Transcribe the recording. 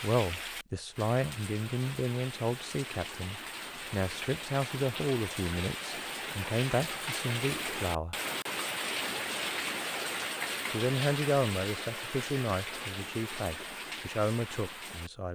Well, the sly and inconvenient old sea captain now slipped out of the hall a few minutes and came back with some wheat flour. He then handed Omer the sacrificial knife of the chief hag, which Omer took inside.